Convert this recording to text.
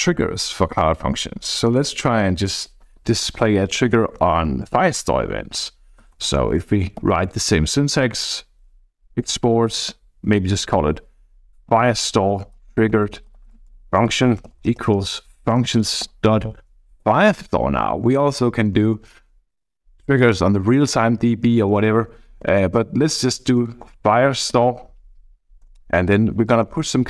triggers for Cloud Functions. So let's try and just display a trigger on Firestore events. So if we write the same syntax, export, maybe just call it Firestore triggered function equals functions.Firestore. Now we also can do triggers on the real-time DB or whatever, but let's just do Firestore, and then we're gonna put some